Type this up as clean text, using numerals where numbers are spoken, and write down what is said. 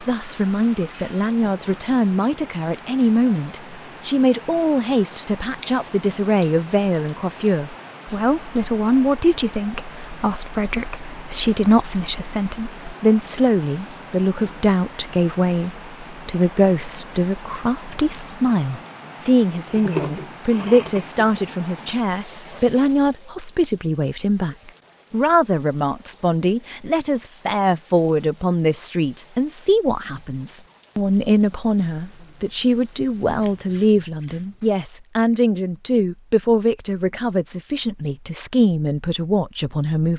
thus reminded that Lanyard's return might occur at any moment. She made all haste to patch up the disarray of veil and coiffure. "Well, little one, what did you think?" asked Frederick, as she did not finish her sentence. Then slowly the look of doubt gave way to the ghost of a crafty smile. Seeing his finger on it, Prince Victor started from his chair, but Lanyard hospitably waved him back. "Rather," remarked Spondy, "let us fare forward upon this street and see what happens." Borne in upon her that she would do well to leave London, yes, and England too, before Victor recovered sufficiently to scheme and put a watch upon her movements.